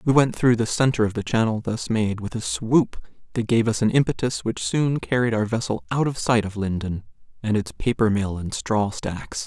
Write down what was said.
We went through the center of the channel thus made with a swoop that gave us an impetus which soon carried our vessel out of sight of Linden and its paper mill and straw stacks.